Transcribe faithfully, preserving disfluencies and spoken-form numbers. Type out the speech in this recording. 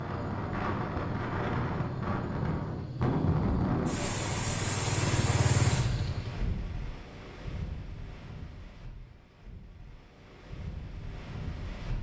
(no speech)